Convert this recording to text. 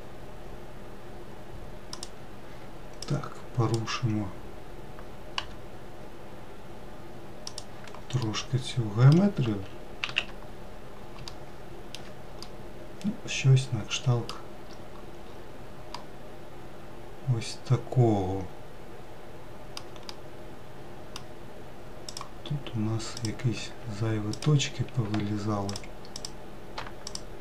Так, порушимо трошки цю геометрію. Щось на кшталт ось такого. Тут у нас якісь зайві точки повилізали.